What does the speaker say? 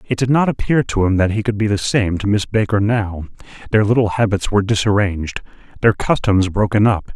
It did not appear to him that he could be the same to Miss Baker now. Their little habits were disarranged, their customs broken up,